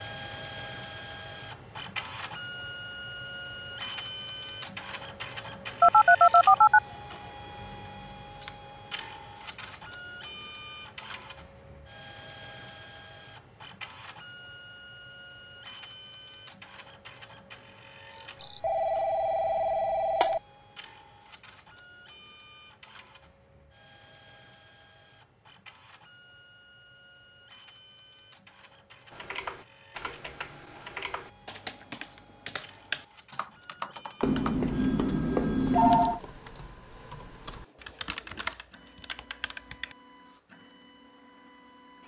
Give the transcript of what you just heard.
(no speech)